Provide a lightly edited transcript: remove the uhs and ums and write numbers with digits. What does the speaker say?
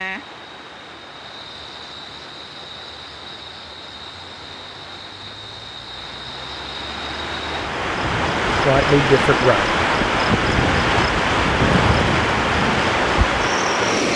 Slightly different route.